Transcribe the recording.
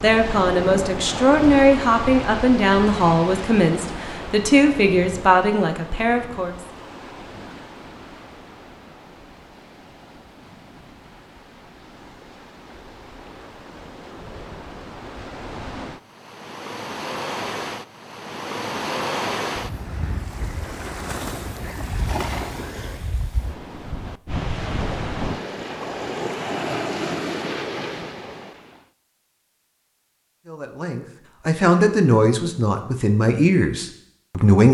Thereupon a most extraordinary hopping up and down the hall was commenced, the two figures bobbing like a pair of corks. Till at length I found that the noise was not within my ears. Knowing